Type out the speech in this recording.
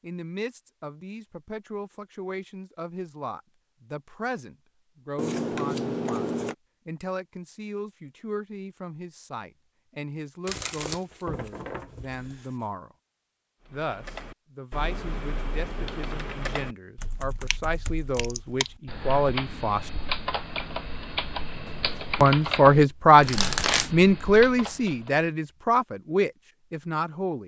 In the midst of these perpetual fluctuations of his lot, the present grows upon his mind, until it conceals futurity from his sight, and his looks go no further than the morrow. Thus the vices which despotism engenders are precisely those which equality fosters. For his progeny, men clearly see that it is profit which, if not wholly